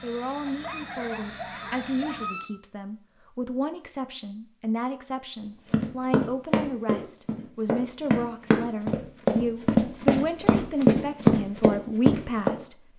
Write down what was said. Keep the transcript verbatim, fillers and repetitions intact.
They were all neatly folded, as he usually keeps them, with one exception, and that exception, lying open on the rest, was Mr. Brock's letter. You, whose Winter has been expecting him for a week past.